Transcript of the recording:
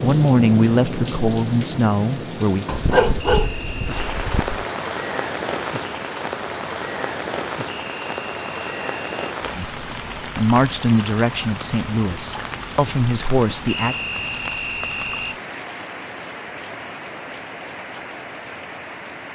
One morning we left the cold and snow, where we and marched in the direction of St. Louis. Fell from his horse the